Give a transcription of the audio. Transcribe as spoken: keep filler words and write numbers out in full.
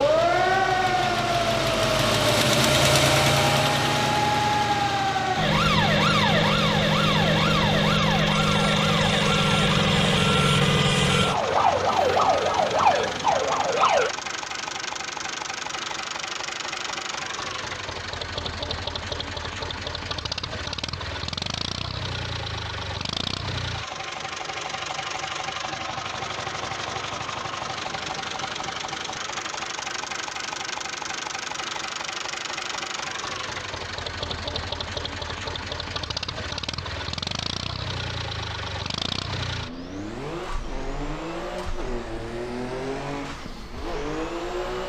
(no speech)